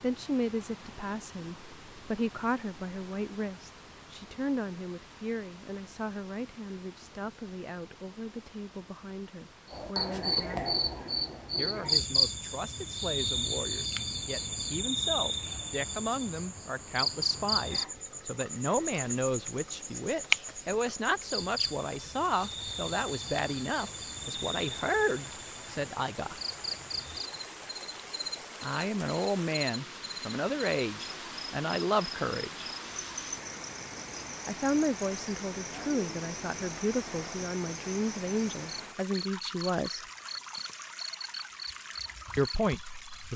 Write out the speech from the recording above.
Then she made as if to pass him, but he caught her by her white wrist. She turned on him with fury, and I saw her right hand reach stealthily out over the table behind her, where lay the dagger. Here are his most trusted slaves and warriors, yet even so, thick among them are countless spies, so that no man knows which be which. It was not so much what I saw, though that was bad enough, as what I heard," said Iga. "I am an old man from another age, and I love courage." I found my voice and told her truly that I thought her beautiful beyond my dreams of angels, as indeed she was. "Your point